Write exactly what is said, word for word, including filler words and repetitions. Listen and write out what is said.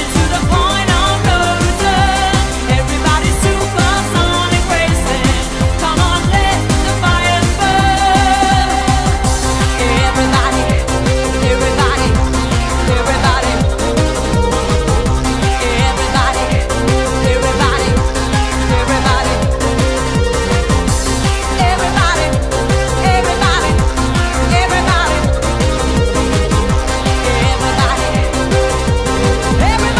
(no speech)